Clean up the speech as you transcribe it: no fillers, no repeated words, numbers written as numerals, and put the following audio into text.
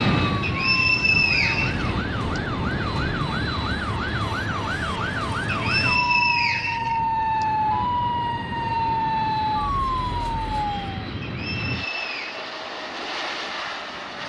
(no speech)